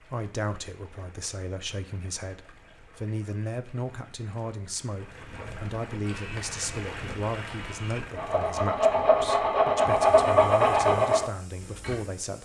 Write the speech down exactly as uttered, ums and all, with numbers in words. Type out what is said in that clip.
"I doubt it," replied the sailor, shaking his head, for neither Neb nor Captain Harding smoked, and I believe that Mister Spilett would rather keep his notebook than his matchbox. Much better to arrive at an understanding before they sat